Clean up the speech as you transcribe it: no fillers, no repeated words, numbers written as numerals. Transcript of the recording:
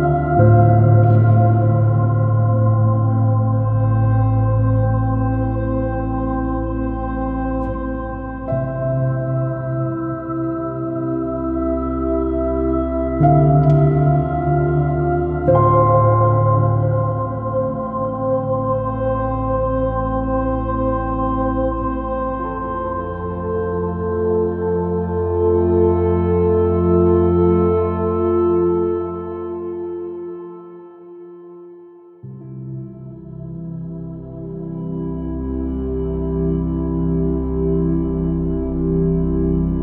(no speech)